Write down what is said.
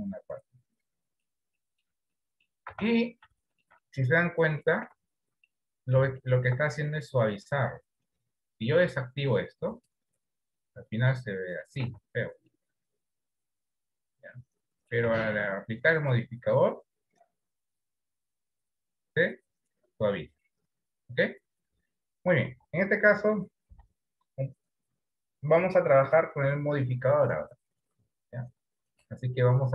una parte. Y si se dan cuenta, lo que está haciendo es suavizar. Si yo desactivo esto, al final se ve así, feo. ¿Ya? Pero al aplicar el modificador, se suaviza. ¿Ok? Muy bien. En este caso, vamos a trabajar con el modificador ahora. ¿Ya? Así que vamos a